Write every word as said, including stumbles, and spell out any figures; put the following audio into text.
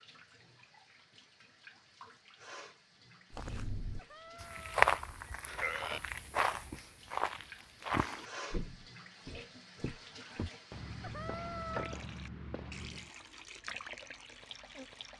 (no speech)